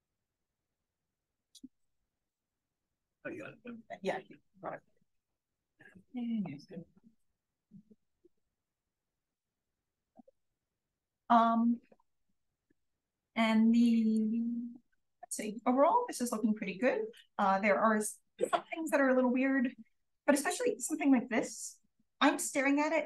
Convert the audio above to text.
Yeah. Right. And let's see, overall, this is looking pretty good. There are some things that are a little weird, but especially something like this. I'm staring at it